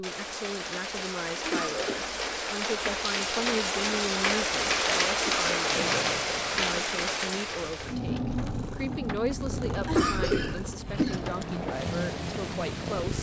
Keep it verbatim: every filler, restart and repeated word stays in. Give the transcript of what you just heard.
Accent Macadamized Fiber, um, which I find funny, genuine amusement at a lexicon language for my chance to meet or overtake. Creeping noiselessly up behind an unsuspecting donkey driver until quite close,